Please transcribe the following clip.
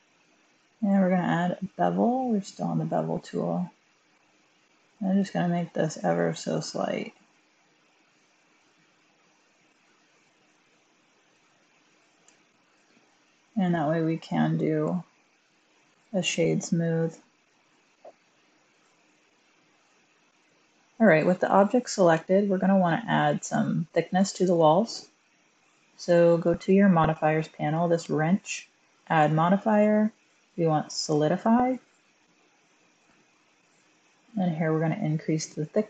And we're going to add a bevel. We're still on the bevel tool. I'm just going to make this ever so slight. And that way we can do a shade smooth. All right, with the object selected, we're going to want to add some thickness to the walls. So go to your modifiers panel, this wrench, add modifier. We want solidify. And here we're going to increase the thickness.